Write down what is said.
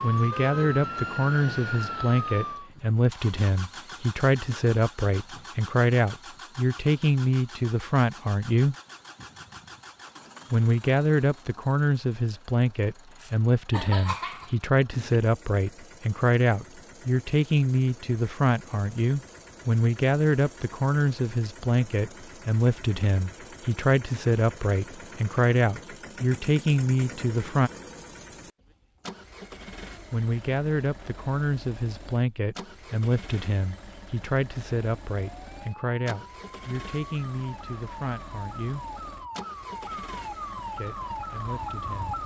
When we gathered up the corners of his blanket and lifted him, he tried to sit upright, and cried out, "You're taking me to the front, aren't you?" When we gathered up the corners of his blanket and lifted him, he tried to sit upright, and cried out, "You're taking me to the front, aren't you?" When we gathered up the corners of his blanket and lifted him, he tried to sit upright, and cried out, "You're taking me to the front." When we gathered up the corners of his blanket and lifted him, he tried to sit upright, and cried out, "You're taking me to the front, aren't you?" And lifted him.